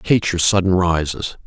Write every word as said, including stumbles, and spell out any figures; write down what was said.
Hate your sudden rises.